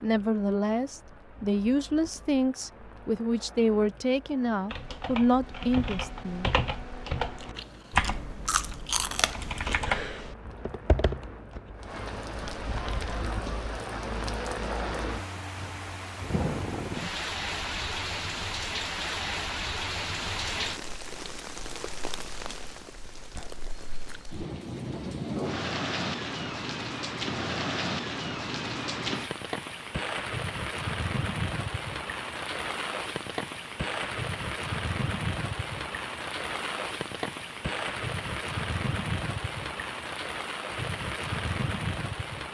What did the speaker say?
Nevertheless, the useless things with which they were taken up could not interest me.